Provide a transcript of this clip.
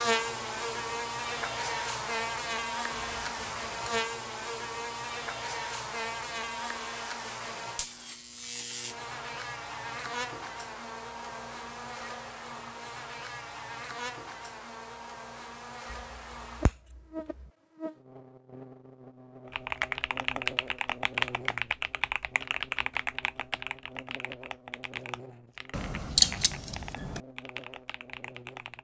(no speech)